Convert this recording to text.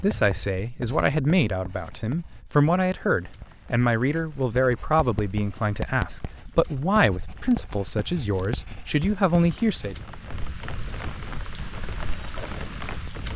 This, I say, is what I had made out about him from what I had heard, and my reader will very probably be inclined to ask, but why, with principles such as yours, should you have only hearsay?